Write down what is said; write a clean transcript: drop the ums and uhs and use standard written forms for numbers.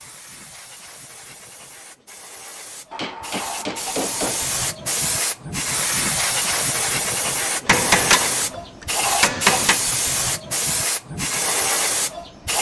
(no speech)